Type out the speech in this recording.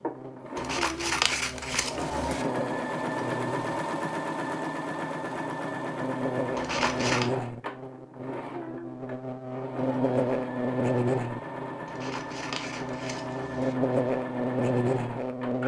(no speech)